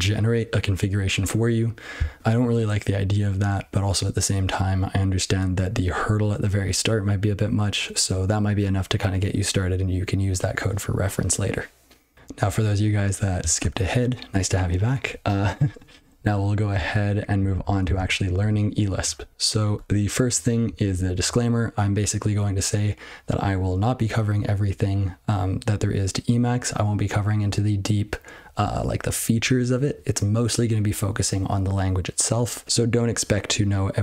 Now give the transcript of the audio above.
generate a configuration for you. I don't really like the idea of that, but also at the same time, I understand that the hurdle at the very start might be a bit much, so that might be enough to kind of get you started, and you can use that code for reference later. Now, for those of you guys that skipped ahead, nice to have you back. Now we'll go ahead and move on to actually learning eLisp. So the first thing is the disclaimer. I'm basically going to say that I will not be covering everything that there is to Emacs. I won't be covering into the deep, like the features of it. It's mostly going to be focusing on the language itself. So don't expect to know